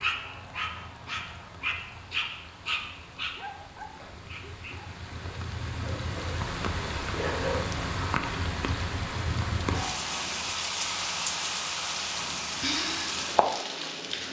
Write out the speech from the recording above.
(no speech)